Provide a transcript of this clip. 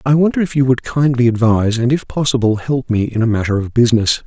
I wonder if you would kindly advise and if possible help me in a matter of business.